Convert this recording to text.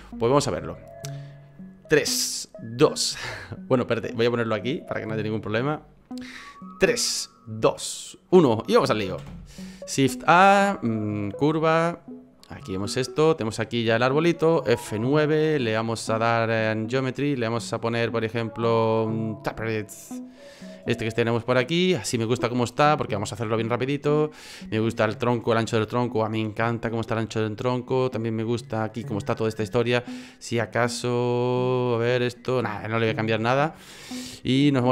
Pues vamos a verlo. 3, 2. Bueno, espérate, voy a ponerlo aquí para que no haya ningún problema. 3, 2, 1. Y vamos al lío. Shift A, curva. Aquí vemos esto, tenemos aquí ya el arbolito. F9, le vamos a dar en Geometry. Le vamos a poner, por ejemplo, este que tenemos por aquí. Así me gusta cómo está, porque vamos a hacerlo bien rapidito. Me gusta el tronco, el ancho del tronco. A mí me encanta cómo está el ancho del tronco. También me gusta aquí cómo está toda esta historia. Si acaso, a ver esto, nada, no le voy a cambiar nada. Y nos vamos